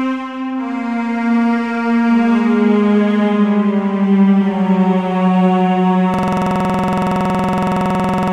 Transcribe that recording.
(no speech)